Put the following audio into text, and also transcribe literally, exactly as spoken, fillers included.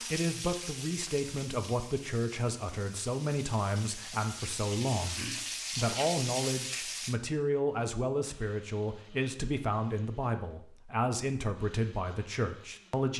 It is but the restatement of what the Church has uttered so many times and for so long, that all knowledge, material as well as spiritual, is to be found in the Bible, as interpreted by the Church. Knowledge